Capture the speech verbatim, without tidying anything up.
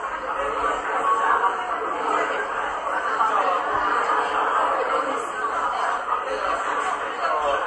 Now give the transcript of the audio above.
(no speech)